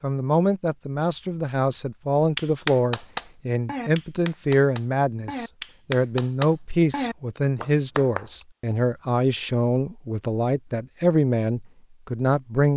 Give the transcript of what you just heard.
From the moment that the master of the house had fallen to the floor in impotent fear and madness, there had been no peace within his doors, and her eyes shone with a light that every man could not bring